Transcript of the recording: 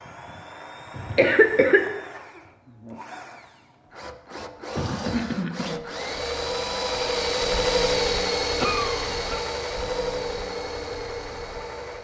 (no speech)